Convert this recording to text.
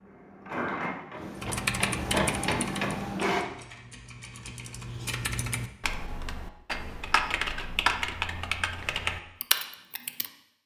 (no speech)